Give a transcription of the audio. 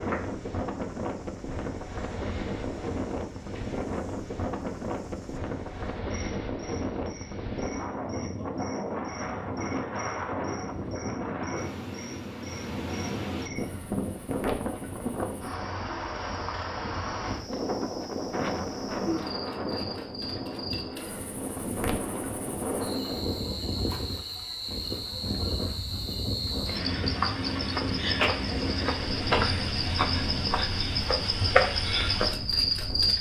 (no speech)